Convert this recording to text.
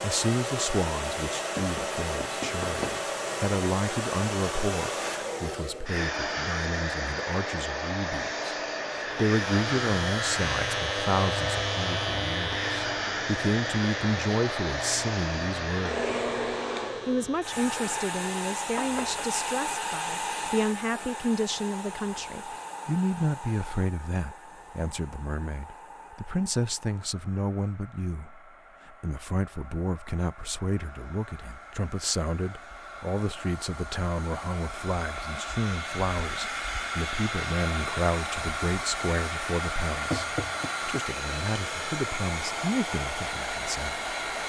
As soon as the swans which eat Pharaoh's chariot had alighted under a porch, which was paved with diamonds and had arches of rubies, they were greeted on all sides by thousands of beautiful youths, who came to meet them joyfully, singing these words. He was much interested in and was very much distressed by the unhappy condition of the country. You need not be afraid of that, answered the mermaid. The princess thinks of no one but you, and the frightful dwarf cannot persuade her to look at him. Trumpets sounded. All the streets of the town were hung with flags and strewn flowers, and the people ran in crowds to the great square before the palace. Just a matter for the promise anything to the consent.